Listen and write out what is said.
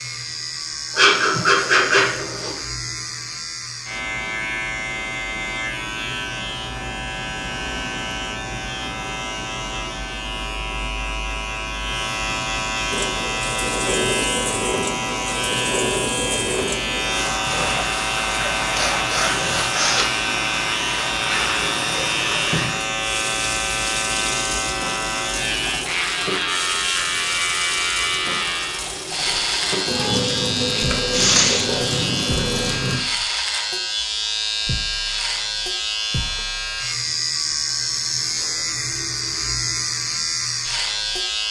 (no speech)